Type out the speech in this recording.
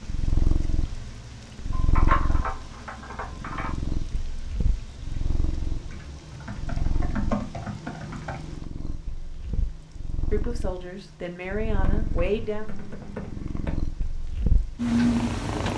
Group of soldiers, then Mariana, way down.